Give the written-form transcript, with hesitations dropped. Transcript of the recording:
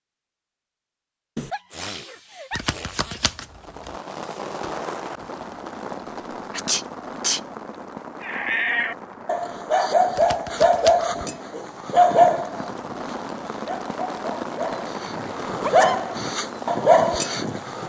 (no speech)